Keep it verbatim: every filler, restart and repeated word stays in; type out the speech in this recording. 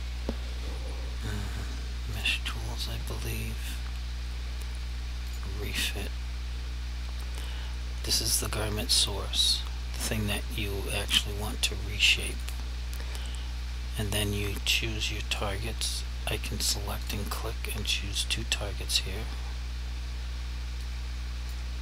Uh, mesh tools, I believe. Refit. This is the garment source, the thing that you actually want to reshape. And then you choose your targets. I can select and click and choose two targets here.